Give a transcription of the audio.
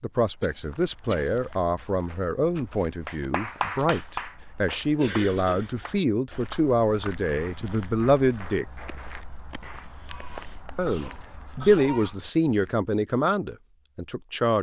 The prospects of this player are, from her own point of view, bright, as she will be allowed to field for 2 hours a day to the beloved Dick. Billy was the senior company commander and took charge